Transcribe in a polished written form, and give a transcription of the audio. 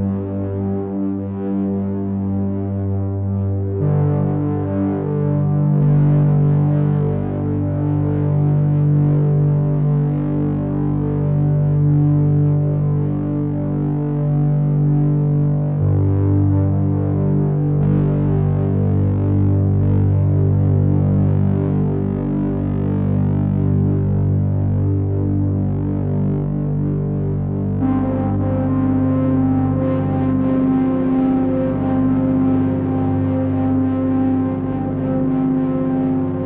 (no speech)